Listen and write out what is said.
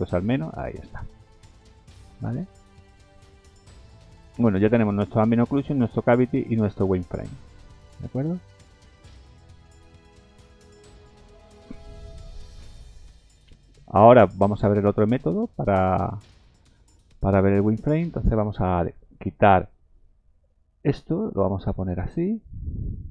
Pues al menos ahí está. ¿Vale? Bueno, ya tenemos nuestro ambient occlusion, nuestro cavity y nuestro wireframe. ¿De acuerdo? Ahora vamos a ver el otro método para ver el wireframe. Entonces vamos a quitar esto, lo vamos a poner así.